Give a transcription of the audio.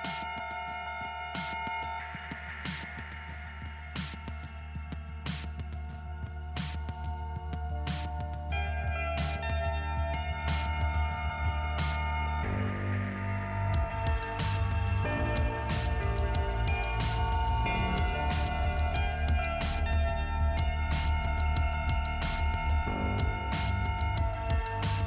(no speech)